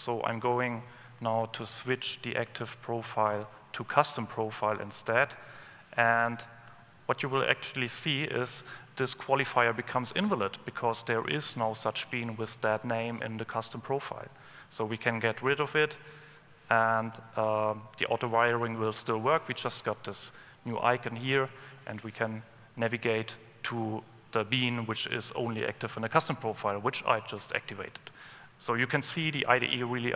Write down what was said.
So I'm going now to switch the active profile to custom profile instead. And what you will actually see is this qualifier becomes invalid because there is no such bean with that name in the custom profile. So we can get rid of it, and the auto wiring will still work. We just got this new icon here, and we can navigate to the bean which is only active in a custom profile, which I just activated. So you can see the IDE really